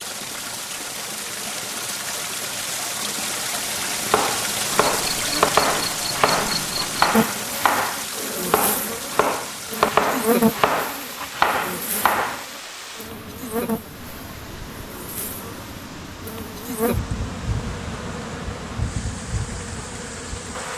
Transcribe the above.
(no speech)